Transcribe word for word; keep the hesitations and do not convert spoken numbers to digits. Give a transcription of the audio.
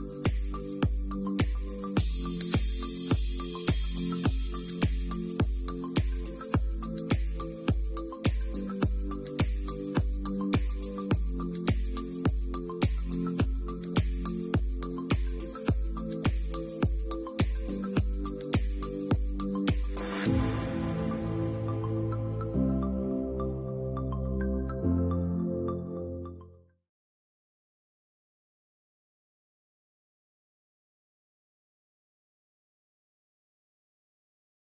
(no speech)